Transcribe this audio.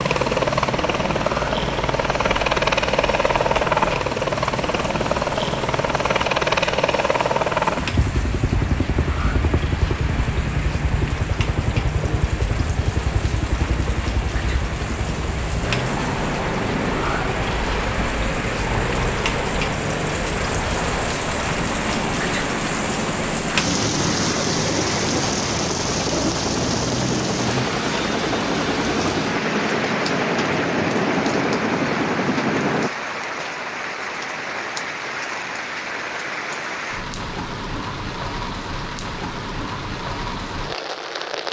(no speech)